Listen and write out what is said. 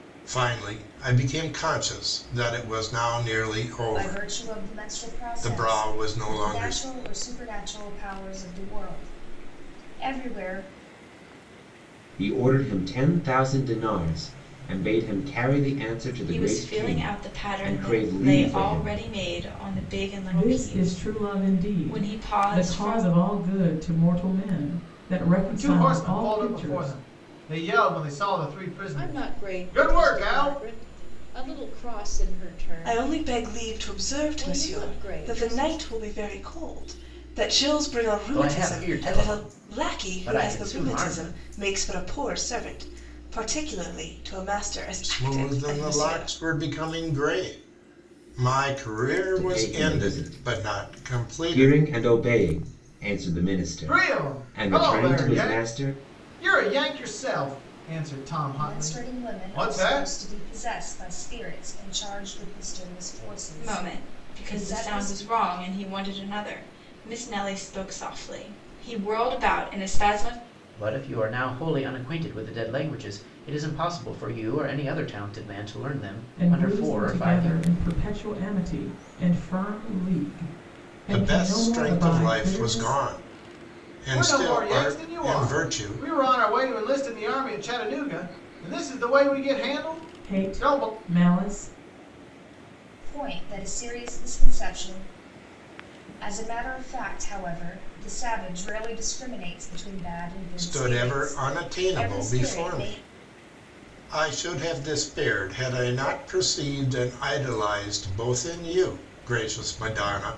Finally, I became conscious that it was now nearly over. By virtue of the menstrual process, the brow was no longer natural or supernatural powers of the world. Everywhere. He ordered him 10,000 dinars and bade him carry the answer to the great king. He was feeling out the pattern that they already made on the big and little peas. This is true love indeed. When he paused, the cause of all good to mortal men, that reconciles all creatures. 2 horsemen pulled up before them. They yelled when they saw the 3 prisoners. I'm not great. Good work, Al! A little cross in her turn. I only beg leave to observe to Monsieur that the night will be very cold, that chills bring on rheumatism, and that a lackey who has the rheumatism makes but a poor servant, particularly to a master as smooth and the locks were becoming gray. My career was ended, but not completed. Hearing and obeying, answered the minister. Real. And returning to his master. You're a Yank yourself, answered Tom hotly. Menstruating women are supposed to be possessed by spirits and charged with mysterious forces. Moment, because the sound was wrong and he wanted another. Miss Nellie spoke softly. He whirled about in a spasm of... But if you are now wholly unacquainted with the dead languages, it is impossible for you or any other talented man to learn them under 4 or 5 years. In perpetual amity and firm league. The best strength of life was gone. And still art and virtue. We were on our way to enlist in the army at Chattanooga, and this is the way we get handled? Hate, malice. Point that is serious misconception. As a matter of fact, however, the savage rarely discriminates between bad and good stood ever unattainable before me. I should have despaired had I not perceived and idolized both in you, gracious Madonna,